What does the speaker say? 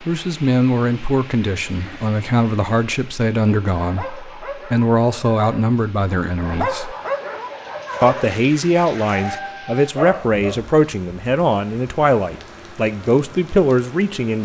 Bruce's men were in poor condition on account of the hardships they had undergone, and were also outnumbered by their enemies. Caught the hazy outlines of its rep rays approaching them head-on in the twilight, like ghostly pillars reaching in